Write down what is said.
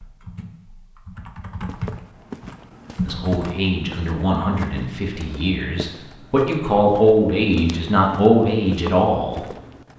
Old age under 150 years. What you call old age is not old age at all.